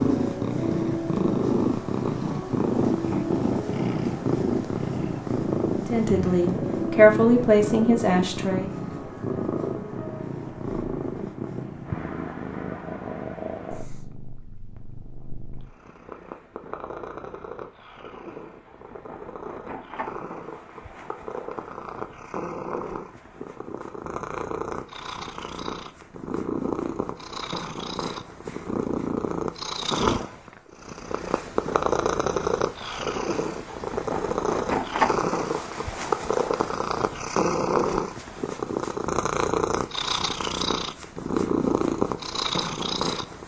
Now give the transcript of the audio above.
Tentedly, carefully placing his ashtray.